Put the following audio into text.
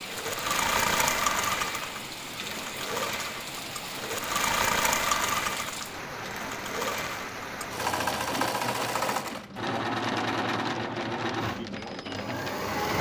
(no speech)